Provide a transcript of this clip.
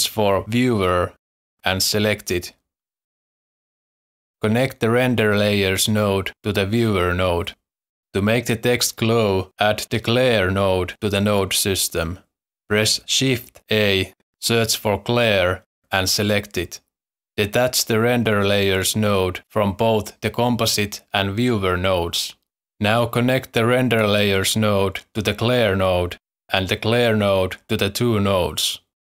for Viewer and select it. Connect the Render Layers node to the Viewer node. To make the text glow, add the Glare node to the node system. Press Shift-A, search for Glare and select it. Detach the Render Layers node from both the Composite and Viewer nodes. Now connect the Render Layers node to the Glare node and the Glare node to the two nodes.